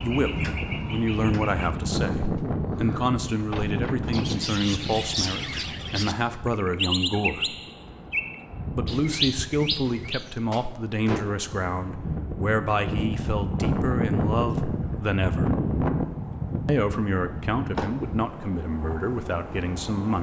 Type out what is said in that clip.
You will, when you learn what I have to say. And Coniston related everything concerning the false marriage and the half-brother of young Gore. But Lucy skillfully kept him off the dangerous ground, whereby he fell deeper in love than ever. From your account of him would not commit a murder without getting some money.